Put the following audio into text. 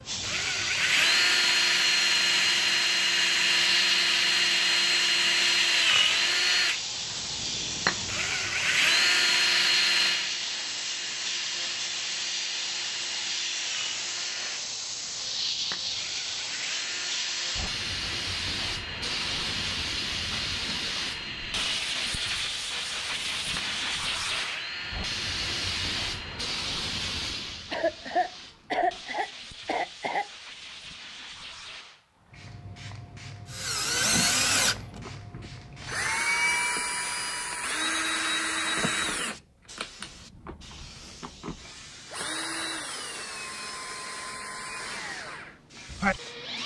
(no speech)